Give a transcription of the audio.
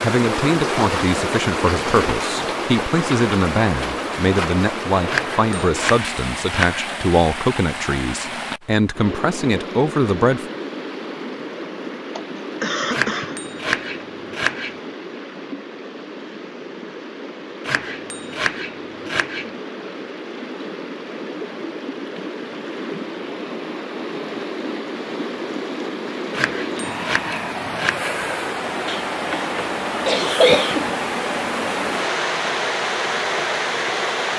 Having obtained a quantity sufficient for his purpose, he places it in a bag made of the net-like fibrous substance attached to all coconut trees, and compressing it over the bread.